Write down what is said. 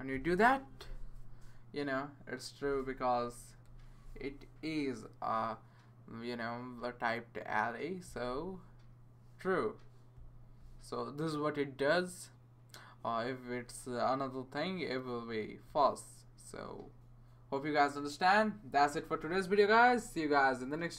When you do that, you know, it's true because it is you know, a typed array, so true. So this is what it does. If it's another thing, it will be false. So hope you guys understand. That's it for today's video, guys. See you guys in the next